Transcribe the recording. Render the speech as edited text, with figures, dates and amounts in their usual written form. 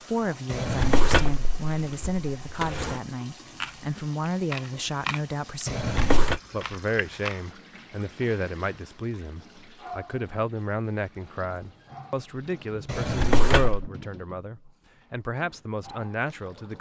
4 of you, as I understand it, were in the vicinity of the cottage that night, and from one or the other the shot no doubt proceeded. But for very shame, and the fear that it might displease him, I could have held him round the neck and cried. "The most ridiculous persons in the world," returned her mother, "and perhaps the most unnatural to the